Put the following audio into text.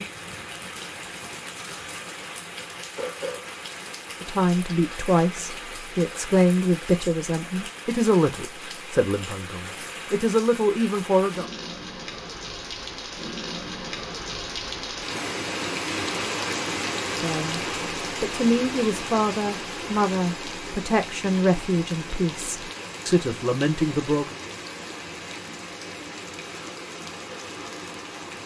"The time to leap twice," he exclaimed with bitter resentment. "It is a little," said Limpang Tung. "It is a little even for a gun." But to me he was father, mother, protection, refuge, and peace. Sitteth lamenting the broken.